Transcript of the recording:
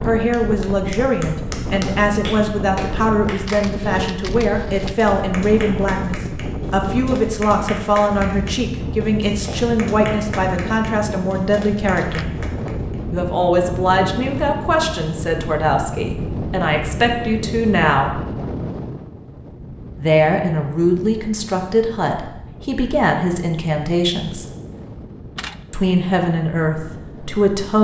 Her hair was luxuriant, and as it was without the powder it was then the fashion to wear, it fell in raven blackness. A few of its locks had fallen on her cheek, giving its chilling whiteness by the contrast a more deadly character. "You have always obliged me without question," said Twardowski, "and I expect you to now." There, in a rudely constructed hut, he began his incantations. "Between heaven and earth, to atone